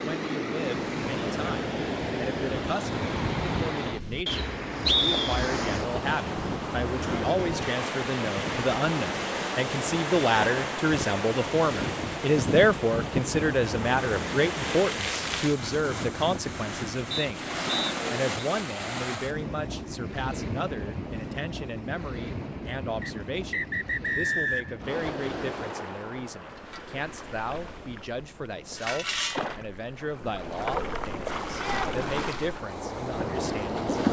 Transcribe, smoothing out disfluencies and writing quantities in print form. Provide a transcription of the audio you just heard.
When we live many times. And if you're the customer in the conformity of nature, we acquire a general habit, by which we always transfer the known to the unknown, and conceive the latter to resemble the former. It is therefore considered as a matter of great importance to observe the consequences of things. And as one man may very much surpass another in attention and memory and observation, this will make a very great difference in their reasoning. Canst thou be judge for thyself, and avenger of thy law? Things that make a difference in the understandings of